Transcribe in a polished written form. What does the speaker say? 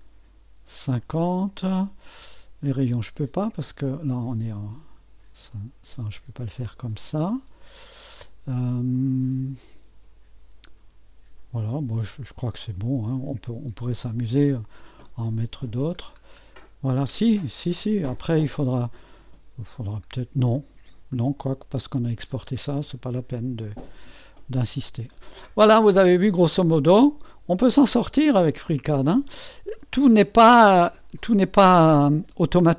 50. Les rayons, je peux pas parce que là on est en... Ça, je peux pas le faire comme ça. Voilà, bon, je crois que c'est bon, hein. On pourrait s'amuser à en mettre d'autres. Voilà, si. Après, il faudra peut-être... Non, quoi, parce qu'on a exporté ça, c'est pas la peine d'insister. Voilà, vous avez vu, grosso modo, on peut s'en sortir avec FreeCAD, hein. Tout n'est pas automatique.